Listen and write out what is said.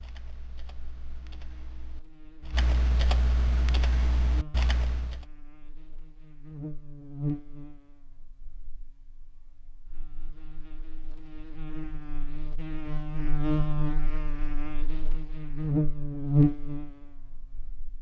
(no speech)